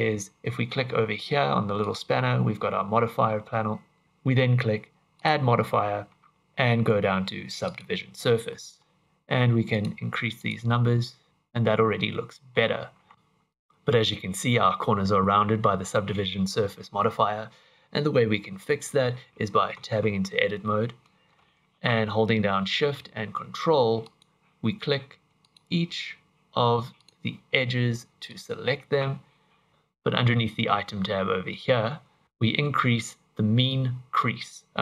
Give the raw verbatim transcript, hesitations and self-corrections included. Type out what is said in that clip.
is if we click over here on the little spanner, we've got our modifier panel. We then click Add Modifier and go down to Subdivision Surface. And we can increase these numbers, and that already looks better. But as you can see, our corners are rounded by the Subdivision Surface modifier. And the way we can fix that is by tabbing into Edit Mode and holding down Shift and Control. We click each of the edges to select them, but underneath the Item tab over here, we increase the mean crease.